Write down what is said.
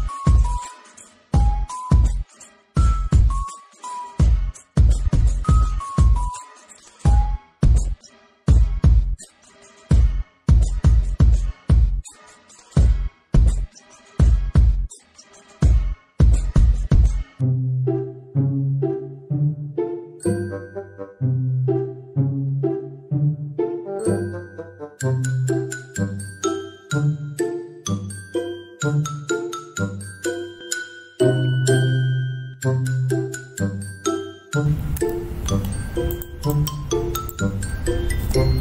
(no speech)